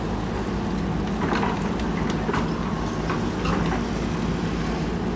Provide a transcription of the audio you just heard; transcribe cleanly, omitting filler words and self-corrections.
(no speech)